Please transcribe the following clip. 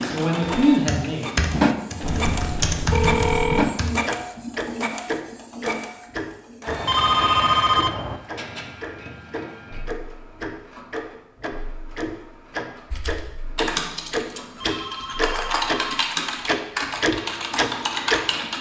So when the queen had mate,